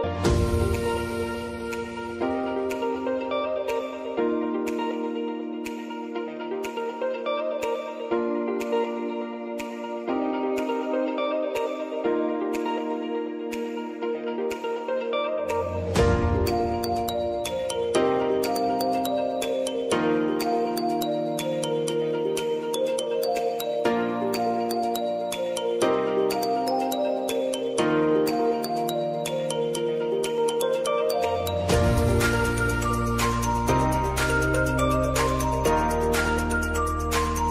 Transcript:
(no speech)